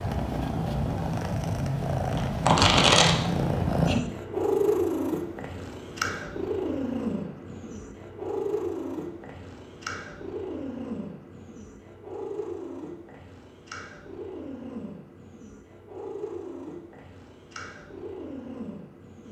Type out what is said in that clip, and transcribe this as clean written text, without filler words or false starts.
(no speech)